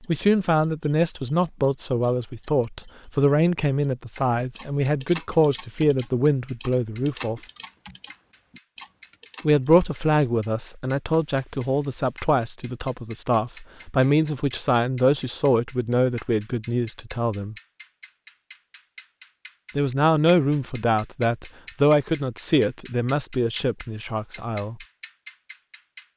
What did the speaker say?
We soon found that the nest was not built so well as we thought, for the rain came in at the sides, and we had good cause to fear that the wind would blow the roof off. We had brought a flag with us, and I told Jack to haul this up twice to the top of the staff, by means of which sign those who saw it would know that we had good news to tell them. There was now no room for doubt that, though I could not see it, there must be a ship near Shark's Isle.